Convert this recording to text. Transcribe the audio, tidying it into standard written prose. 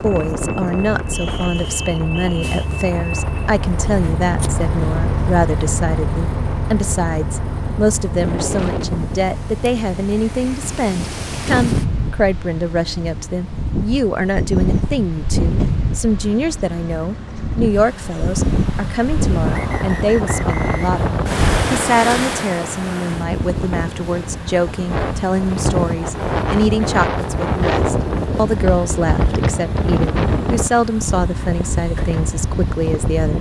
Boys are not so fond of spending money at fairs, I can tell you that, said Nora, rather decidedly. And besides, most of them are so much in debt that they haven't anything to spend. Come, cried Brenda, rushing up to them. You are not doing a thing, you two. Some juniors that I know, New York fellows, are coming tomorrow, and they will spend a lot of money. He sat on the terrace in the moonlight with them afterwards, joking, telling them stories, and eating chocolates with the rest. All the girls laughed except Edith, who seldom saw the funny side of things as quickly as the others.